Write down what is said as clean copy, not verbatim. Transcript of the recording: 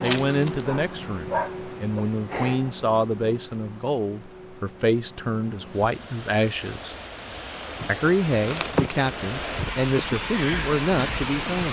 They went into the next room, and when the queen saw the basin of gold, her face turned as white as ashes. Zachary Hay, the captain, and Mr. Finney were not to be found.